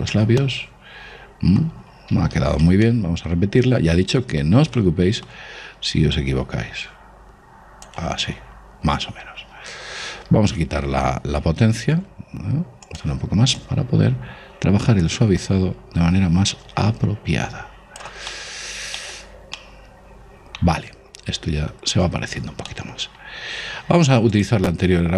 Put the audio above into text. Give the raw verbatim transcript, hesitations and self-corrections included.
los labios. Mm, no ha quedado muy bien, vamos a repetirla. Ya ha dicho que no os preocupéis si os equivocáis. Así, más o menos. Vamos a quitar la, la potencia, ¿no? Hacer un poco más para poder trabajar el suavizado de manera más apropiada. Vale, esto ya se va pareciendo un poquito más. Vamos a utilizar la anterior herramienta.